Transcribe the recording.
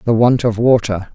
the want of water.